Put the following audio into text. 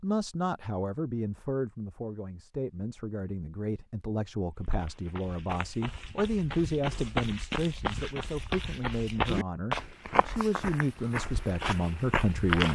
must not, however, be inferred from the foregoing statements regarding the great intellectual capacity of Laura Bassi, or the enthusiastic demonstrations that were so frequently made in her honor, that she was unique in this respect among her countrywomen.